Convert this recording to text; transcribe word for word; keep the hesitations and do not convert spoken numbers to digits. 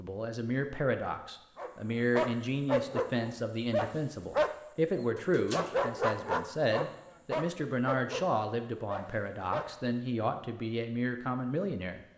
as a mere paradox, a mere ingenious defence of the indefensible, if it were true, as has been said, that Mister Bernard Shaw lived upon paradox, then he ought to be a mere common millionaire.